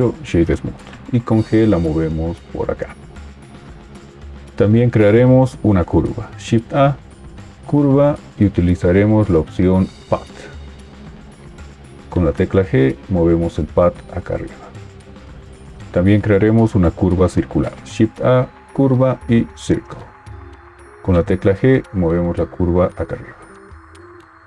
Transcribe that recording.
Shade Smooth y con G la movemos por acá. También crearemos una curva, Shift A, curva, y utilizaremos la opción Path. Con la tecla G movemos el Path acá arriba. También crearemos una curva circular, Shift A, curva y Circle. Con la tecla G movemos la curva acá arriba.